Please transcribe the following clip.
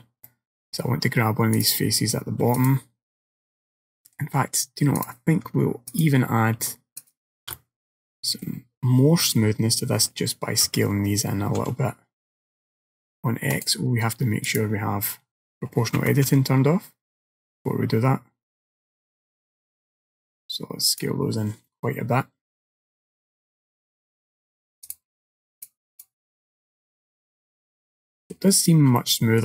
So I want to grab one of these faces at the bottom. In fact, do you know what? I think we'll even add some more smoothness to this just by scaling these in a little bit. On X, we have to make sure we have proportional editing turned off before we do that. So let's scale those in quite a bit. It does seem much smoother